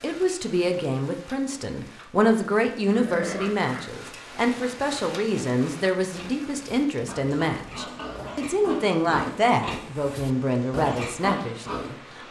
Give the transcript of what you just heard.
It was to be a game with Princeton, one of the great university matches, and for special reasons, there was the deepest interest in the match. "It's anything like that," broke in Brenda rather snappishly.